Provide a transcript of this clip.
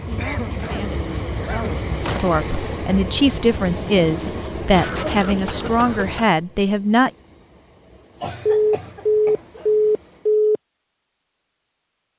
He has his vanities as well as Miss Thorpe, and the chief difference is that, having a stronger head, they have not